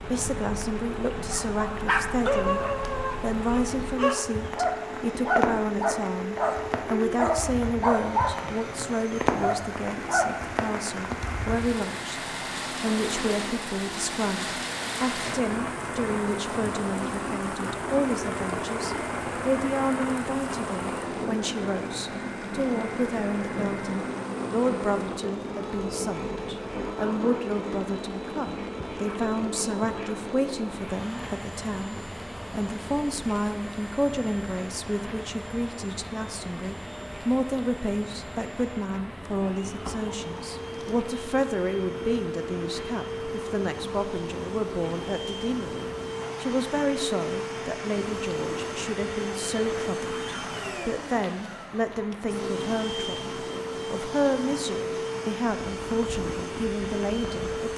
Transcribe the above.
Mr. Glastonbury looked at Sir Ratcliffe steadily, then rising from his seat, he took the baronet's arm, and without saying a word, walked slowly towards the gates of the castle where he lodged, and which we have before described. After dinner, during which Ferdinand recounted all his adventures, Lady Armine invited him, when she rose, to walk with her in the garden. Lord Brotherton had been summoned, and would Lord Brotherton come? They found Sir Ratcliffe waiting for them at the town, and the fond smile and cordial embrace with which he greeted Glastonbury more than repaid that good man for all his exertions. What a feather it would be in the Dean's cap if the next Popenjoy were born at the deanery. She was very sorry that Lady George should have been so troubled, but then let them think of her trouble, of her misery. They had unfortunately given the lady a